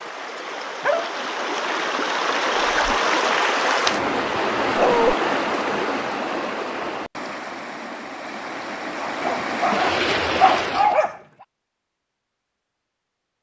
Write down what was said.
(no speech)